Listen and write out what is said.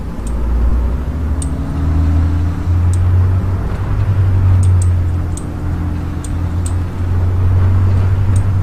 (no speech)